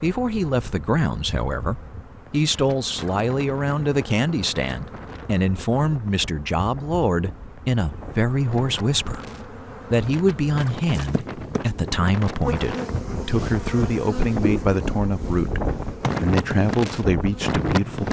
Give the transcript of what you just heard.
Before he left the grounds, however, he stole slyly around to the candy stand and informed Mr. Job Lord in a very hoarse whisper that he would be on hand at the time appointed. Took her through the opening made by the torn-up root, and they traveled till they reached a beautiful